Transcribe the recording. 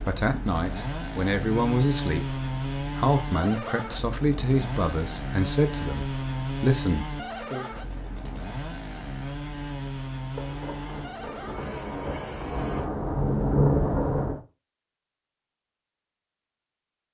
But at night, when everyone was asleep, Halfman crept softly to his brothers and said to them, "Listen.